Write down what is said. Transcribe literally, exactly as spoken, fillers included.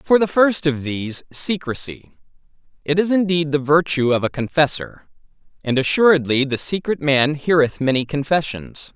For the first of these, secrecy. It is indeed the virtue of a confessor, and assuredly the secret man heareth many confessions.